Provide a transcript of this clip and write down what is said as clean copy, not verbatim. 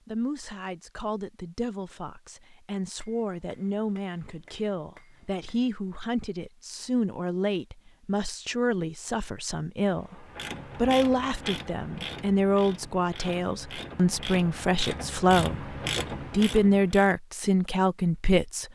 The Moosehides called it the devil fox and swore that no man could kill, that he who hunted it soon or late must surely suffer some ill. But I laughed at them and their old squaw tales when spring freshets flow. Deep in their dark sincalcon pits